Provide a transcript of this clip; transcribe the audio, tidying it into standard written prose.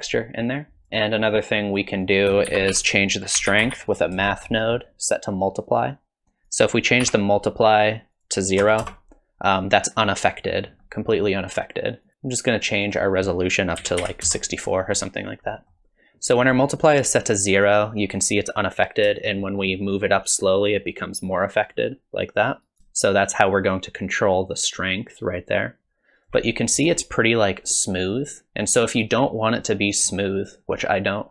texture in there. And another thing we can do is change the strength with a math node set to multiply. So if we change the multiply to 0, that's unaffected, completely unaffected. I'm just going to change our resolution up to like 64 or something like that. So when our multiply is set to 0, you can see it's unaffected, and when we move it up slowly, it becomes more affected, like that. So that's how we're going to control the strength right there. But you can see it's pretty like smooth, and so if you don't want it to be smooth, which I don't,